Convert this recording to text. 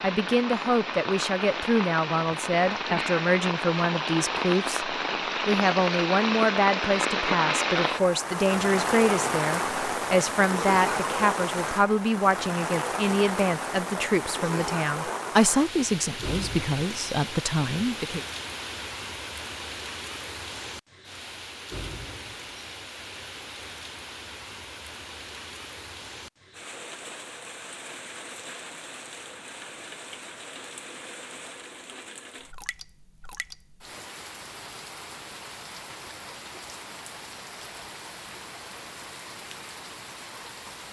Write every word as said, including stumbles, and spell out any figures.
I begin to hope that we shall get through now, Ronald said, after emerging from one of these kloofs. We have only one more bad place to pass, but of course the danger is greatest there, as from that the Kaffirs will probably be watching against any advance of the troops from the town. I cite these examples because, at the time, the case...